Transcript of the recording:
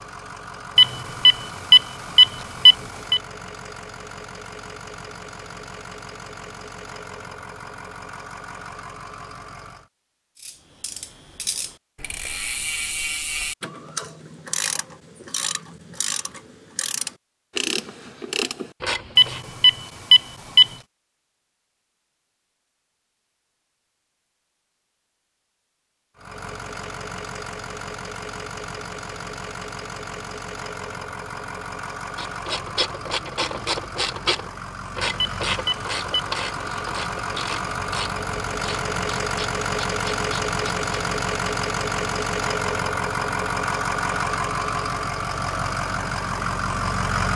(no speech)